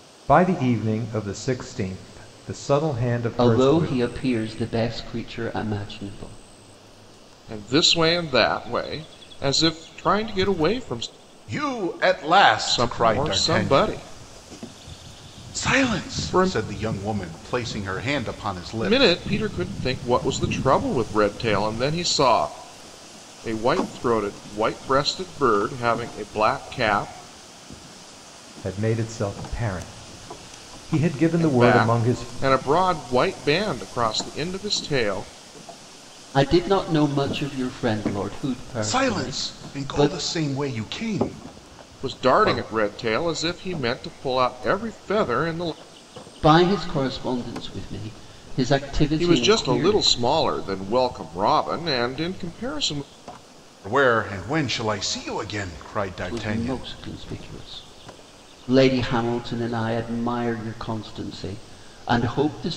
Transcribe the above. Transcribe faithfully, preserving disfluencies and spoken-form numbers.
By the evening of the sixteenth, the subtle hand of Although Earthwood, he appears the best creature imaginable, and this way and that way, as if trying to get away from you at last, cried D'Artagnan. Somebody. Silence, For said the young woman, placing her hand upon his lips. For a minute, Peter couldn't think what was the trouble with Redtail, and then he saw a white-throated, white-breasted bird having a black cap had made itself apparent. He had given the word among his... and a broad white band across the end of his tail. I did not know much of your friend, Lord Hood. Silence, and go the same way you came. Was darting at Redtail as if he meant to pull out every feather in the... By his correspondence with me, his activity... He was just a little smaller than Welcome Robin, and in comparison with... Where and when shall I see you again? Cried D'Artagnan. Was most conspicuous. Lady Hamilton and I admire your constancy, and hope to